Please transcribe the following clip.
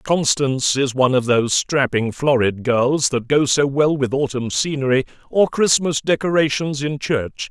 Constance is one of those strapping florid girls that go so well with autumn scenery or Christmas decorations in church.